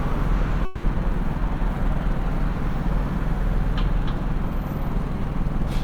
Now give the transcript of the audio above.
(no speech)